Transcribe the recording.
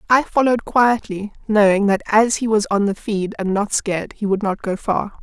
I followed quietly, knowing that as he was on the feed and not scared, he would not go far.